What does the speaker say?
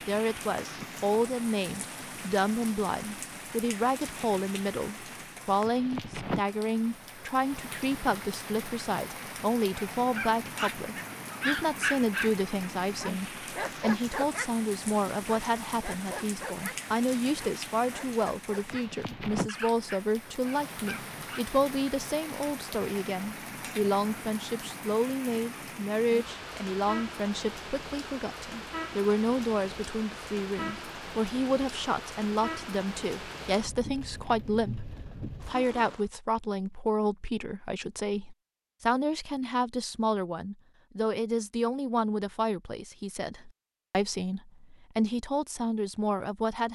There it was, old and maimed, dumb and blind, with a ragged hole in the middle, crawling, staggering, trying to creep up the slippery side, only to fall back helpless. You've not seen it do the things I've seen. And he told Saunders more of what had happened at Eastbourne. I know Eustace far too well for the future, Mrs. Bolsover, to like me. It will be the same old story again. A long friendship slowly made, marriage, and a long friendship quickly forgotten. There were no doors between the 3 rooms, or he would have shut and locked them too. Yes, the thing's quite limp. Tired out with throttling poor old Peter, I should say. Saunders can have the smaller one, though it is the only one with a fireplace, he said. I've seen. And he told Saunders more of what had